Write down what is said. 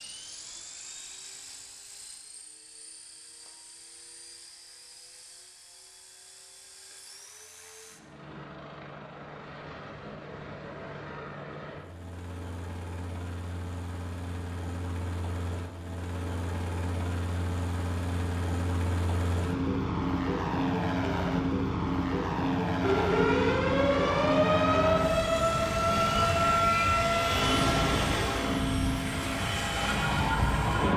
(no speech)